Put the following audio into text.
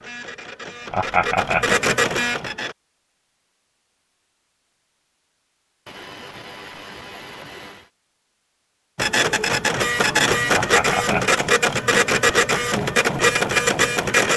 (no speech)